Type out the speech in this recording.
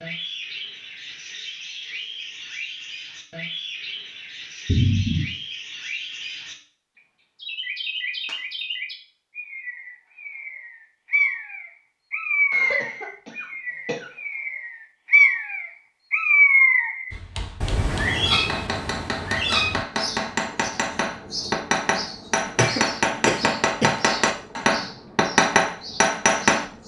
(no speech)